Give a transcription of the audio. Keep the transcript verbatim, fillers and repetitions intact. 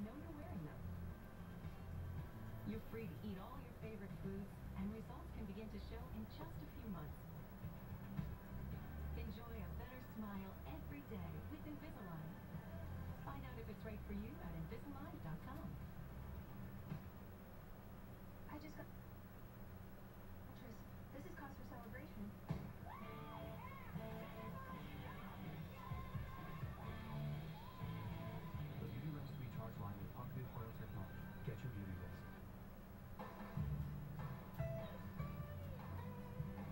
know you're wearing them. You're free to eat all your favorite foods, and results can begin to show in just a few months. Enjoy a better smile every day with Invisalign. Find out if it's right for you at Invisalign dot com. I just got... Tris, this is cause for celebration. The Beauty Rest Recharge line with pocketed foil technology. Get your beauty rest.